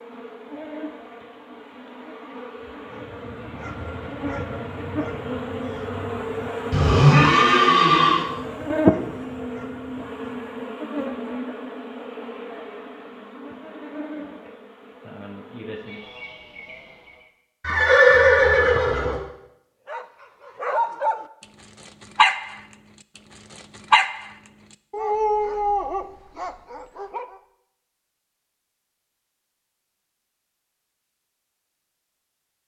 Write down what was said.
(no speech)